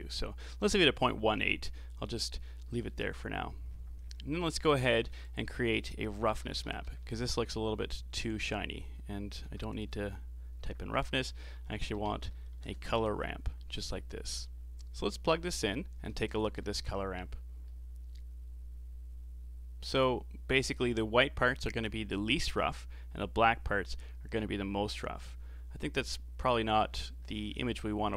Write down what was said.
So let's leave it at 0.18. I'll just leave it there for now. And then let's go ahead and create a roughness map, because this looks a little bit too shiny and I don't need to type in roughness. I actually want a color ramp just like this. So let's plug this in and take a look at this color ramp. So basically the white parts are going to be the least rough and the black parts are going to be the most rough. I think that's probably not the image we want to